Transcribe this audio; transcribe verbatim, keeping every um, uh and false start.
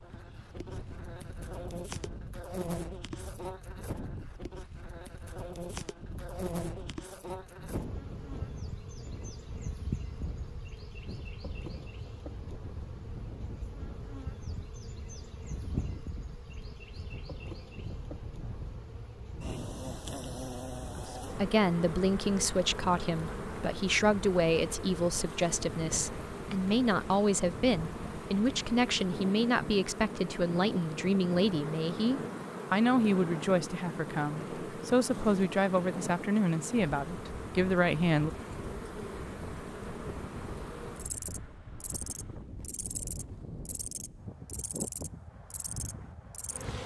Again, the blinking switch caught him, but he shrugged away its evil suggestiveness, and may not always have been, in which connection he may not be expected to enlighten the dreaming lady, may he? I know he would rejoice to have her come, so suppose we drive over this afternoon and see about it. Give the right hand.